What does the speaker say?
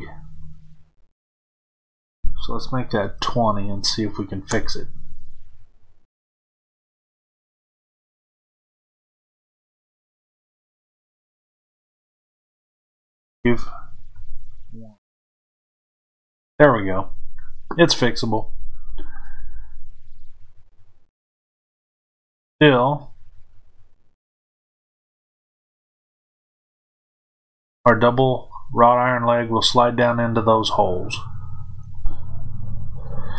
So let's make that 20 and see if we can fix it. There we go. It's fixable. Still, our double wrought iron leg will slide down into those holes.